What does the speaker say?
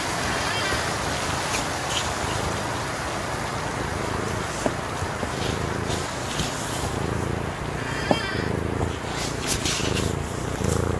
(no speech)